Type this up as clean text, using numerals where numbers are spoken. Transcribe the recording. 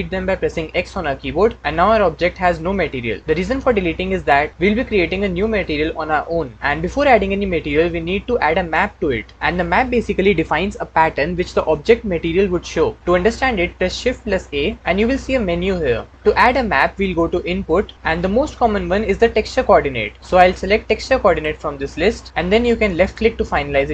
them by pressing X on our keyboard, and now our object has no material. The reason for deleting is that we'll be creating a new material on our own, and before adding any material we need to add a map to it, and the map basically defines a pattern which the object material would show. To understand it, press Shift plus A and you will see a menu here. To add a map, we'll go to Input, and the most common one is the texture coordinate. So I'll select texture coordinate from this list, and then you can left click to finalize it